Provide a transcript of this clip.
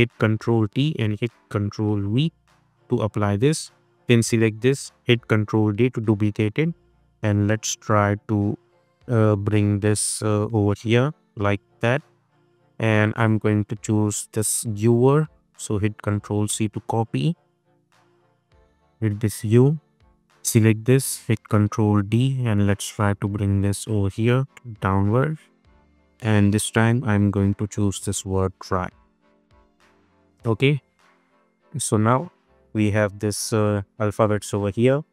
hit Ctrl T and hit Ctrl V to apply this. Then select this, hit Ctrl D to duplicate it, and let's try to bring this over here like that. And I'm going to choose this viewer, so hit Ctrl C to copy, hit this view, select this, hit Ctrl D, and let's try to bring this over here downward. And this time I'm going to choose this word try. Okay, so now we have this alphabets over here.